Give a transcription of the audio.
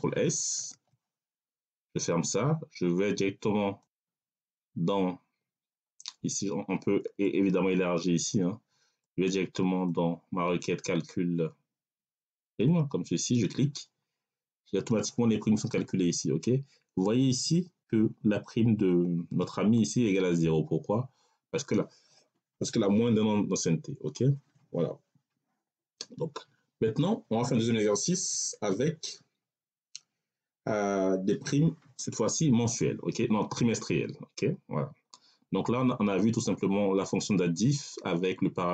CTRL S. Je ferme ça. Je vais directement dans... Ici, on peut évidemment élargir ici. Hein. Je vais directement dans ma requête calcul prime, comme ceci. Je clique. Et automatiquement, les primes sont calculées ici. Ok. Vous voyez ici que la prime de notre ami ici est égale à 0. Pourquoi? Parce que la moins d'un d'ancienneté. Ok. Voilà. Donc, maintenant, on va faire un deuxième exercice avec des primes, cette fois-ci mensuelles. Ok. Non, trimestrielles. Ok. Voilà. Donc là, on a vu tout simplement la fonction d'additif avec le paramètre